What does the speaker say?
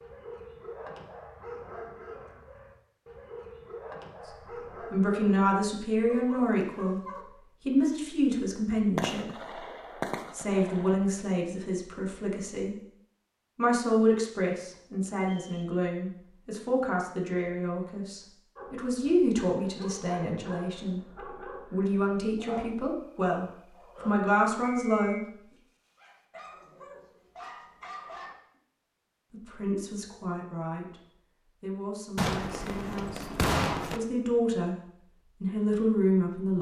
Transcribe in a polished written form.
And brooking neither superior nor equal, he admitted few to his companionship, save the willing slaves of his profligacy. My soul would express, in sadness and in gloom, as forecast the dreary Orcus. It was you who taught me to disdain adulation. Will you unteach your pupil? Well, for my glass runs low. The prince was quite right. There was some wax in the house. It was their daughter, in her little room up in the